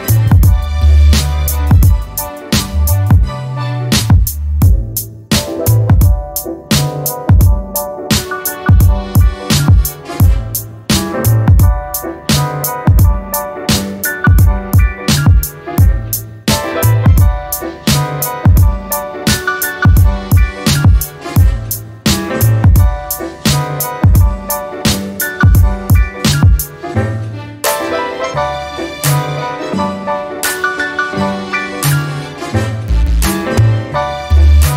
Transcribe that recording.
(no speech)